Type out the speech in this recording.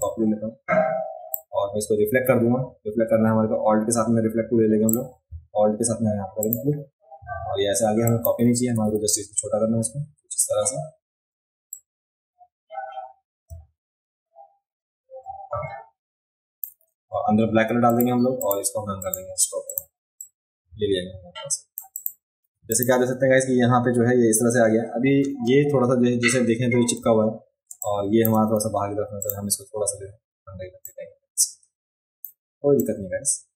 Copy लेता हूँ और मैं इसको रिफ्लेक्ट कर दूंगा। रिफ्लेक्ट करना है हमारे को, ऑल्ट के साथ में रिफ्लेक्ट को ले लेंगे हम लोग, ऑल्ट के साथ में यहाँ पर करेंगे क्लिक, और ये ऐसे आगे हमें कॉपी नहीं चाहिए, हमारे को जस्ट इसको छोटा करना है इसको इस तरह से। और अंदर ब्लैक कलर डाल देंगे हम लोग और इसको हम कर देंगे स्टॉप, ये भी आएगा हमारे पास। जैसे कि आप देख सकते हैं गाइस कि यहाँ पे जो है ये इस तरह से आ गया। अभी ये थोड़ा सा जैसे देखें तो ये चिपका हुआ है और ये हमारा थोड़ा सा बाहर की तरफ है, तो हम इसको थोड़ा सा जो है कोई दिक्कत नहीं गाइस।